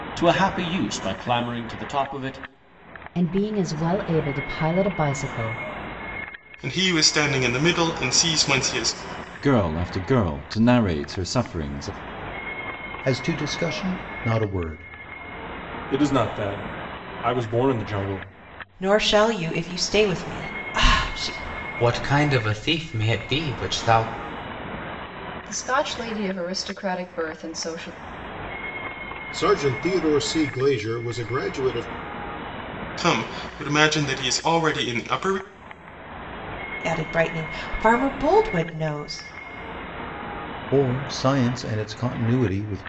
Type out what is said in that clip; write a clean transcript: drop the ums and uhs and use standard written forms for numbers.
to a happy use by clambering to the top of it, and being as well able to pilot a bicycle. And he who is standing in the middle and sees whence he is. Girl after girl to narrate her sufferings. As to discussion, not a word. It is not that. I was born in the jungle. Nor shall you if you stay with me. What kind of a thief may it be which thou... The Scotch lady of aristocratic birth and social... Sergeant Theodore C. Glazier was a graduate of... Come, but imagine that he is already in the upper... Added brightening, Farmer Boldwood knows. Or science and its continuity with